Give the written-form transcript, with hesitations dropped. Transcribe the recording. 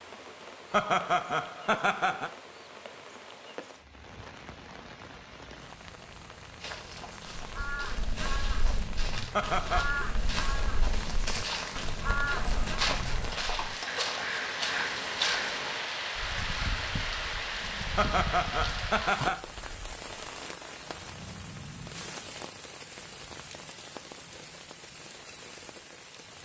(no speech)